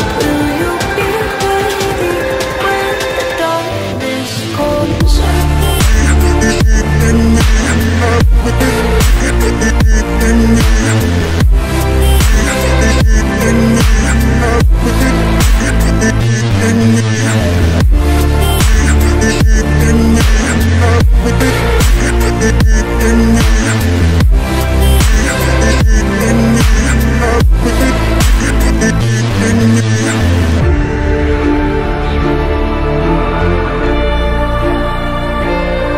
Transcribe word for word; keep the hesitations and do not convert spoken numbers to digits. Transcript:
(no speech)